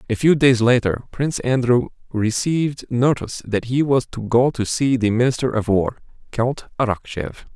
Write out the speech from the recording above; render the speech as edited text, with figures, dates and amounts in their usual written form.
A few days later, Prince Andrew received notice that he was to go to see the Minister of War, Count Arakchev.